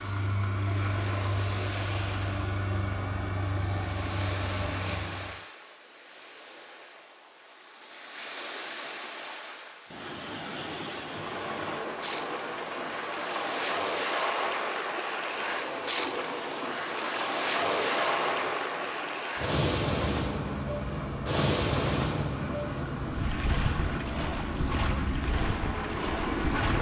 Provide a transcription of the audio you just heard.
(no speech)